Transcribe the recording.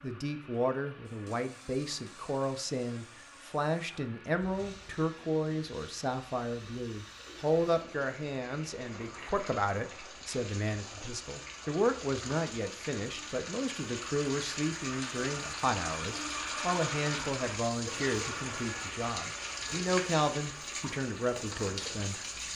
The deep water, with a white base of coral sand, flashed in emerald, turquoise, or sapphire blue. "Hold up your hands and be quick about it," said the man at the pistol. The work was not yet finished, but most of the crew were sleeping during hot hours, while a handful had volunteered to complete the job. "You know, Calvin," he turned abruptly toward his friend,